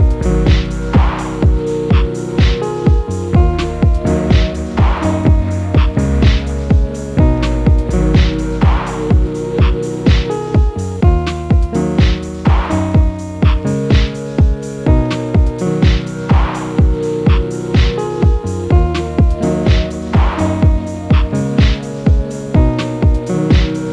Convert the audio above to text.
(no speech)